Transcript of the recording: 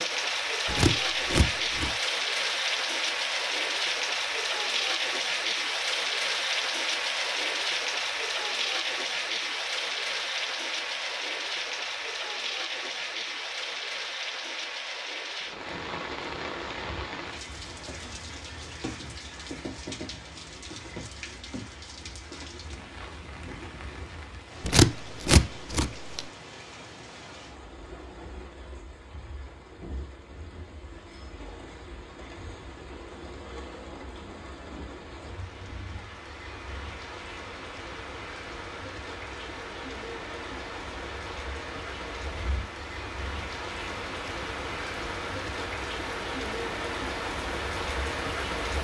(no speech)